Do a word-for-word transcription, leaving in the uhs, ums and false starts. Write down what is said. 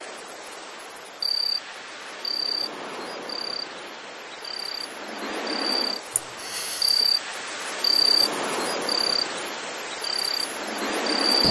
(no speech)